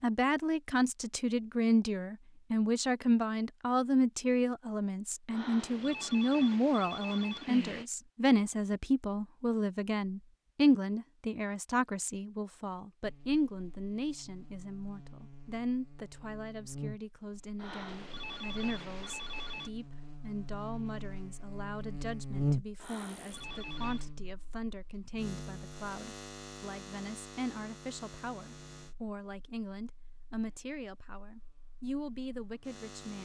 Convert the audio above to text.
A badly constituted grandeur in which are combined all the material elements and into which no moral element enters. Venice as a people will live again. England, the aristocracy, will fall, but England, the nation, is immortal. Then the twilight obscurity closed in again. At intervals, deep and dull mutterings allowed a judgment to be formed as to the quantity of thunder contained by the cloud. Like Venice, an artificial power, or like England, a material power. You will be the wicked rich man